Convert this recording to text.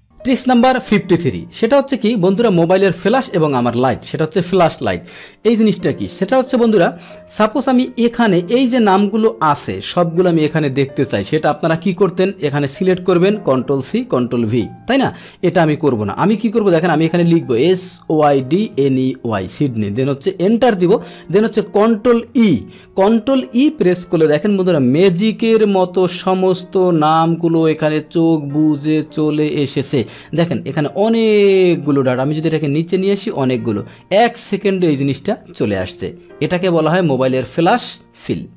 Tricks number 53 সেটা হচ্ছে কি বন্ধুরা মোবাইলের ফ্ল্যাশ এবং আমার লাইট, সেটা হচ্ছে ফ্ল্যাশ লাইট। এই জিনিসটা কি সেটা হচ্ছে বন্ধুরা, সাপোজ আমি এখানে এই যে নামগুলো আছে সবগুলো আমি এখানে দেখতে চাই, সেটা আপনারা কি করতেন, এখানে সিলেক্ট করবেন Ctrl+C Ctrl+V, তাই না? এটা আমি করব না, আমি কি করব দেখেন, আমি এখানে লিখবো SYDNEY সিডনি, দেন হচ্ছে এন্টার দিব, দেন হচ্ছে Ctrl+E প্রেস করলে দেখেন বন্ধুরা ম্যাজিকের মতো সমস্ত নামগুলো এখানে চোখ বুজে চলে এসেছে। দেখেন এখানে অনেকগুলো ডাটা, আমি যদি এটাকে নিচে নিয়ে আসি অনেকগুলো, 1 সেকেন্ডে এই জিনিসটা চলে আসছে। এটাকে বলা হয় মোবাইলের ফ্ল্যাশ ফিল।